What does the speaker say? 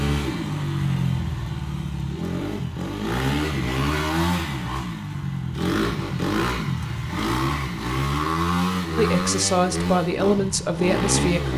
exercised by the elements of the atmosphere